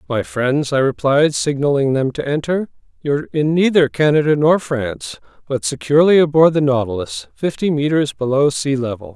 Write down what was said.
"My friends," I replied, signaling them to enter, "you're in neither Canada nor France, but securely aboard the Nautilus, 50 meters below sea level.